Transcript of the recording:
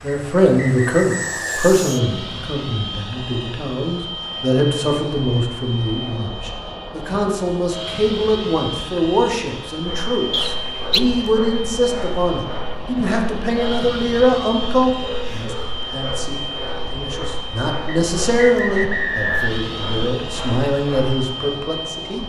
Their friend, the person the towns that had suffered the most from the eruption. The consul must cable at once for warships and troops. He would insist upon it. Didn't have to pay another lira, uncle? That seemed malicious. Not necessarily, observed the girl, smiling at his perplexity.